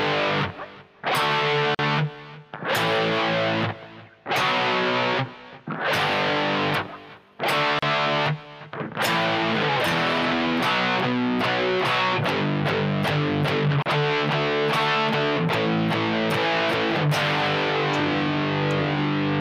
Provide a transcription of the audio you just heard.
(no speech)